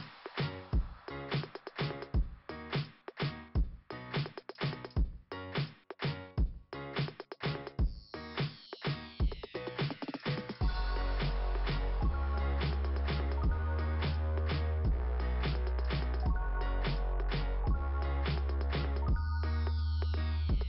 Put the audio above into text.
(no speech)